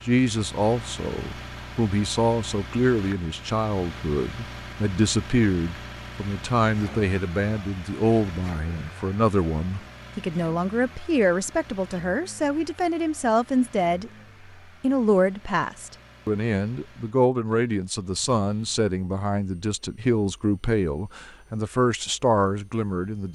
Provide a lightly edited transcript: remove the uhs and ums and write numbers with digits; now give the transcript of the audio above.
Jesus also, whom he saw so clearly in his childhood, had disappeared from the time that they had abandoned the old mine for another one. He could no longer appear respectable to her, so he defended himself instead in a lurid past. To an end, the golden radiance of the sun setting behind the distant hills grew pale, and the first stars glimmered in the